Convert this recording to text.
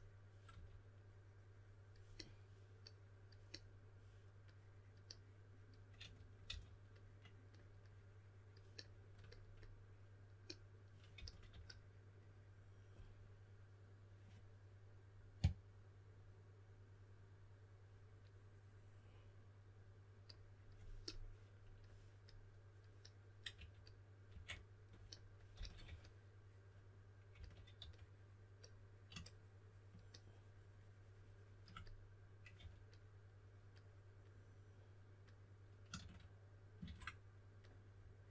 (no speech)